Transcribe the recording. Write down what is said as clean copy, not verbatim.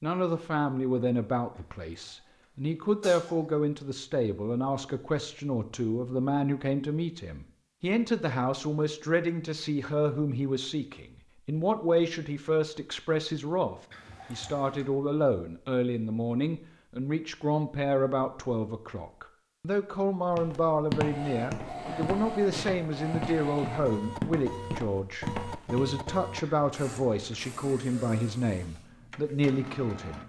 None of the family were then about the place, and he could therefore go into the stable and ask a question or two of the man who came to meet him. He entered the house almost dreading to see her whom he was seeking. In what way should he first express his wrath? He started all alone early in the morning and reached Grandpere about 12 o'clock. Though Colmar and Bar are very near, it will not be the same as in the dear old home, will it, George? There was a touch about her voice as she called him by his name that nearly killed him.